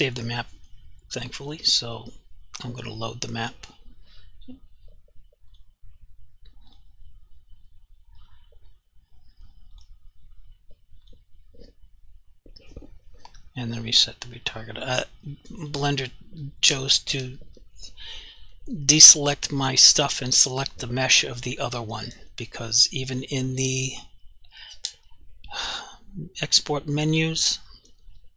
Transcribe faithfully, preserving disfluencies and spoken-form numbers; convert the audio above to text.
save the map, thankfully, so I'm going to load the map. And then reset the retarget. Uh, Blender chose to deselect my stuff and select the mesh of the other one, because even in the export menus,